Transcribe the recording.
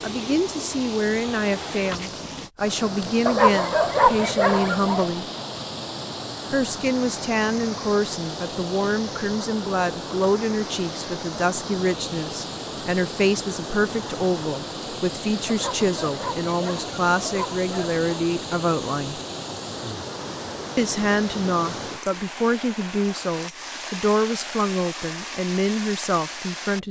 I begin to see wherein I have failed. I shall begin again, patiently and humbly. Her skin was tanned and coarsened, but the warm crimson blood glowed in her cheeks with a dusky richness, and her face was a perfect oval, with features chiseled in almost classic regularity of outline. His hand to knock, but before he could do so, the door was flung open, and Min herself confronted